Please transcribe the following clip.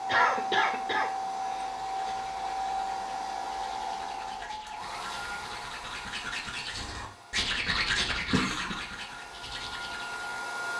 (no speech)